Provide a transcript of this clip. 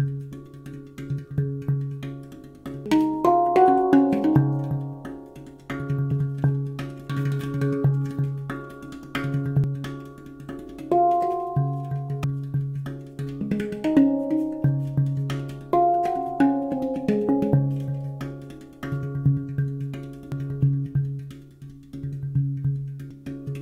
(no speech)